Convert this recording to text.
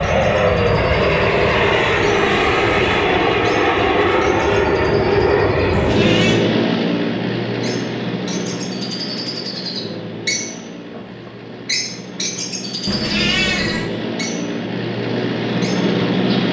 (no speech)